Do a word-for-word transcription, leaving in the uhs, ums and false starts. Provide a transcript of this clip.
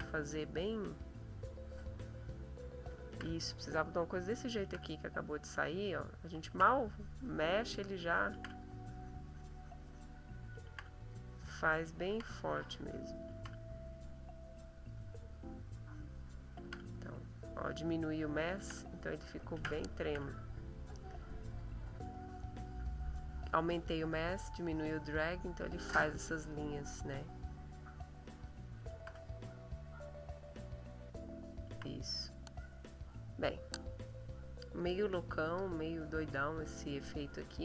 fazer bem... Isso, precisava de uma coisa desse jeito aqui que acabou de sair, ó. A gente mal mexe, ele já faz bem forte mesmo. Então, ó, diminui o mesh, então ele ficou bem trêmulo. Aumentei o mesh, diminui o drag, então ele faz essas linhas, né? Isso. Bem, meio loucão, meio doidão esse efeito aqui,